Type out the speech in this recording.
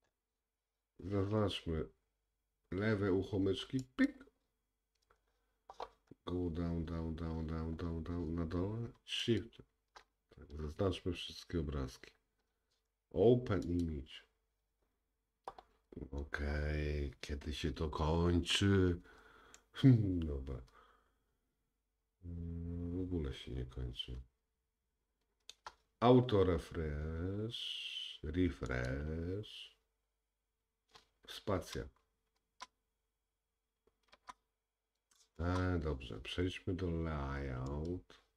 Zaznaczmy lewe ucho myczki, pyk. Go down, down, down, down, down, down, na dole, shift. Tak, zaznaczmy wszystkie obrazki. Open image. Okej, kiedy się to kończy? Dobra. W ogóle się nie kończy. Auto refresh, refresh, spacja. Dobrze, przejdźmy do layout.